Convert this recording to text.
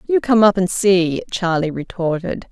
"You come up and see," Charlie retorted.